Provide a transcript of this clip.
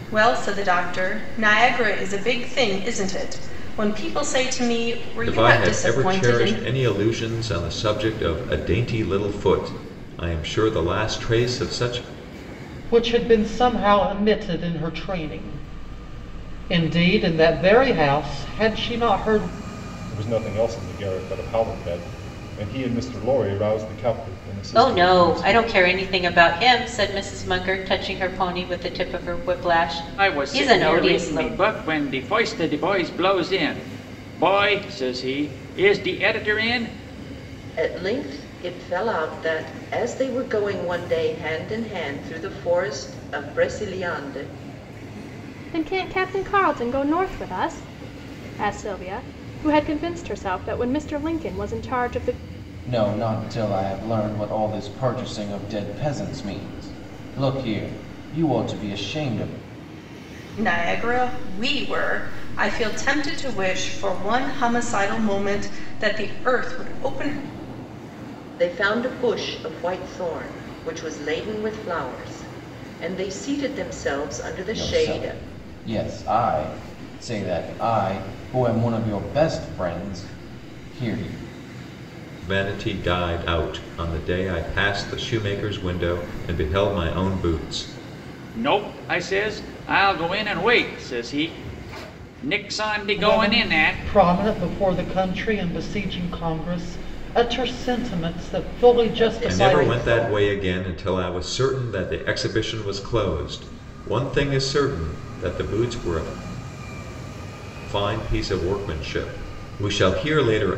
Well, said the doctor, Niagara is a big thing, isn't it? When people say to me, were you not disappointed in... If I have ever cherished any illusions on the subject of a dainty little foot, I am sure the last trace of such... which had been somehow omitted in her training. Indeed, in that very house, had she not heard... There was nothing else in the garret but a powder bed, and he and Mr. Lorry aroused the captive and assisted... Oh no, I don't care anything about him, said Mrs. Munger, touching her pony with the tip of her whiplash. I was sitting here reading me book when the voice of the boys blows in. Boy, says he, is the editor in? At length it fell out that, as they were going one day hand in hand through the forest of Broceliande... Then can't Captain Carleton go north with us? Asked Sylvia, who had convinced herself that when Mr. Lincoln was in charge of the... No, not until I have learned what all this purchasing of dead peasants means. Look here, you ought to be ashamed of it. Niagara, we were. I feel tempted to wish for one homicidal moment that the earth would open... They found a bush of white thorn, which was laden with flowers, and they seated themselves under the shade of... Yes, I say that I, who am one of your best friends, hear you. Vanity died out on the day I passed the shoemaker's window and beheld my own boots. Nope, I says, I'll go in and wait, says he. Nix on the going in at. Prominent before the country and besieging Congress, utter sentiments that fully justified... I never went that way again until I was certain that the exhibition was closed. One thing is certain, that the boots were a fine piece of workmanship. We shall hear later